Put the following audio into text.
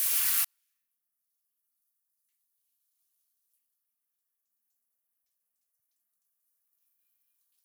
(no speech)